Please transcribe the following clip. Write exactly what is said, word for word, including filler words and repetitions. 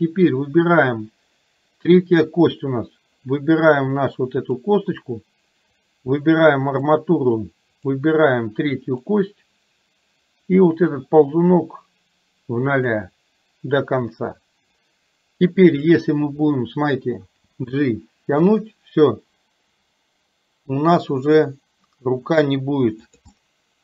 Теперь выбираем третья кость у нас. Выбираем нашу вот эту косточку. Выбираем арматуру. Выбираем третью кость. И вот этот ползунок в ноля до конца. Теперь, если мы будем, смотрите, G тянуть, все, у нас уже рука не будет